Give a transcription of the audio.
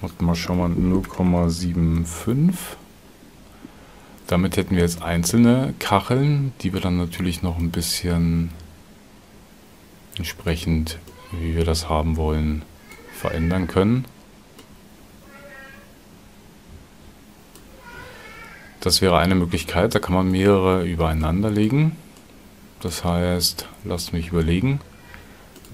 Mal schauen wir 0,75. Damit hätten wir jetzt einzelne Kacheln, die wir dann natürlich noch ein bisschen entsprechend, wie wir das haben wollen, verändern können. Das wäre eine Möglichkeit, da kann man mehrere übereinander legen. Das heißt, lasst mich überlegen.